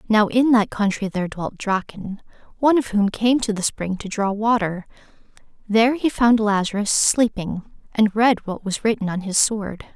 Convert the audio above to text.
Now in that country there dwelt Draken, one of whom came to the spring to draw water. There he found Lazarus sleeping, and read what was written on his sword.